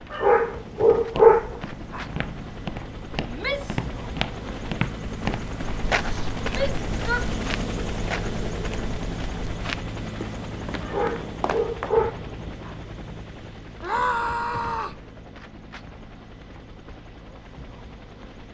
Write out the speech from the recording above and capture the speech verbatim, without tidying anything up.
(no speech)